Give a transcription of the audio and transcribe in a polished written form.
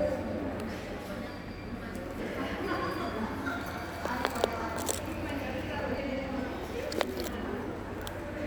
(no speech)